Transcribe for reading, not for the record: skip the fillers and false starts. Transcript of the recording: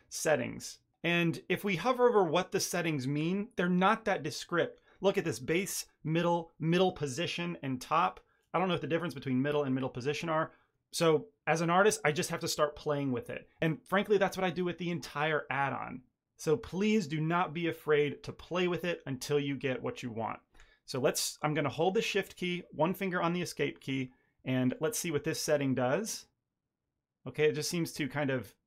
settings. And if we hover over what the settings mean, they're not that descriptive. Look at this: base, middle, middle position, and top. I don't know what the difference between middle and middle position are. So as an artist, I just have to start playing with it. And frankly, that's what I do with the entire add-on. So please do not be afraid to play with it until you get what you want. So I'm going to hold the Shift key, one finger on the Escape key, and let's see what this setting does. Okay, it just seems to kind of